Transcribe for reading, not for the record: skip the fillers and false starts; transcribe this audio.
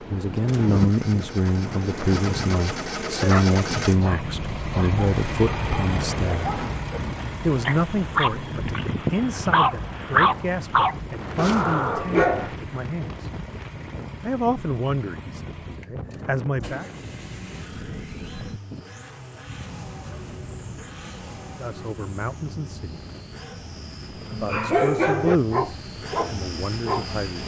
He was again alone in his room of the previous night, considering what to do next, when he heard a foot upon the stair. There was nothing for it but to get inside that great gas bucket and undo the tank with my hands. "I have often wondered," he said one day, as my back us over mountains and cities, about explosive blues and the wonders of hydrogen.